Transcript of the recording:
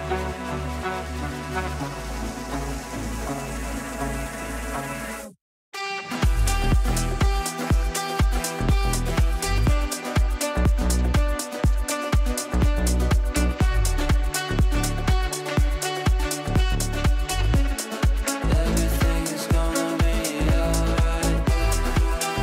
(no speech)